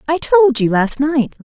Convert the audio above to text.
I told you last night.